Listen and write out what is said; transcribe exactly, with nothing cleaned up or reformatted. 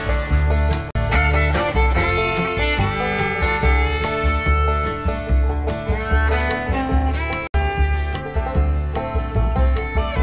(no speech)